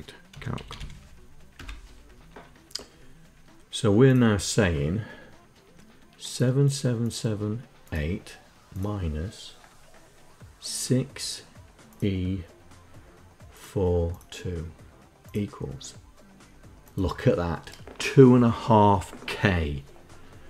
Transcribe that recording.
calc. So we're now saying 7778 minus 6E42 equals, look at that, 2.5K.